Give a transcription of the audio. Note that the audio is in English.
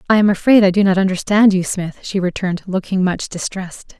"I am afraid I do not understand you, Smith," she returned, looking much distressed.